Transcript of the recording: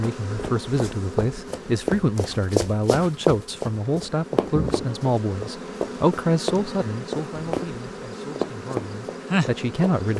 making her first visit to the place, is frequently started by loud shouts from the whole staff of clerks and small boys. Outcries so sudden, so simultaneous, and so stinging that she cannot rid